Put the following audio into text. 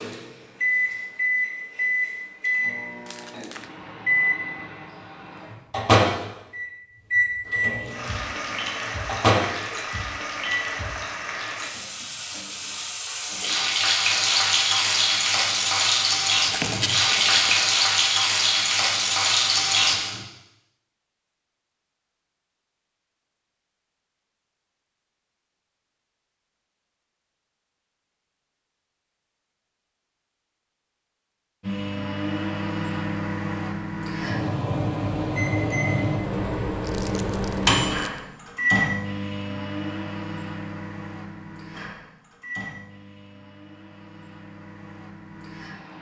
(no speech)